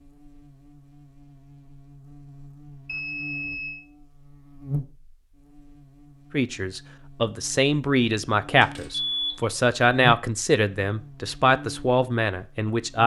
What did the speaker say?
Creatures of the same breed as my captors, for such I now considered them, despite the suave manner in which